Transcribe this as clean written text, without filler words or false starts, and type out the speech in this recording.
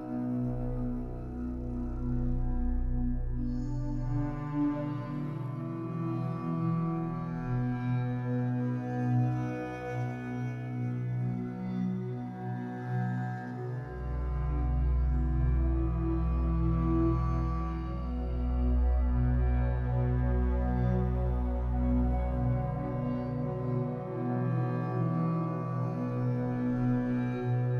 (no speech)